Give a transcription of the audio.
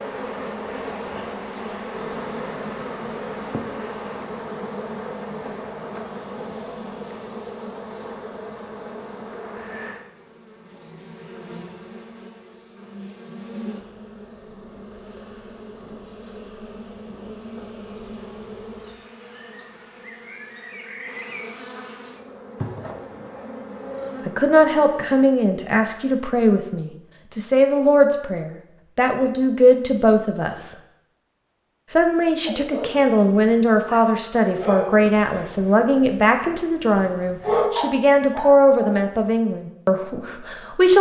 I could not help coming in to ask you to pray with me, to say the Lord's Prayer. That will do good to both of us." Suddenly she took a candle and went into her father's study for a great atlas, and lugging it back into the drawing room, she began to pore over the map of England. "We shall